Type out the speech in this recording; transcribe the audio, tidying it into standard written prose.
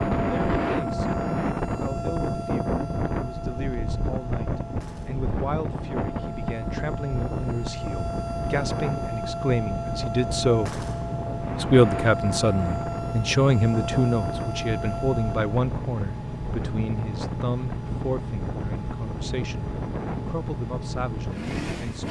fell ill with fever and was delirious all night, and with wild fury he began trampling under his heel, gasping and exclaiming as he did so. Squealed the captain suddenly, and showing him the 2 notes which he had been holding by one corner between his thumb and forefinger during the conversation, crumpled them up savagely and